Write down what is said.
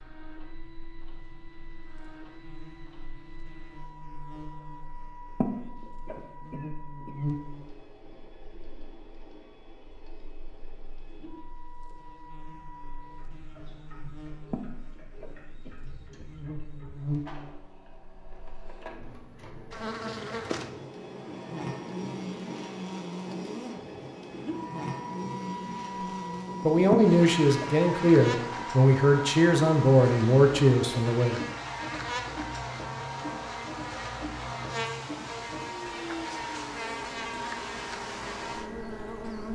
But we only knew she was getting clear when we heard cheers on board and more cheers from the wind.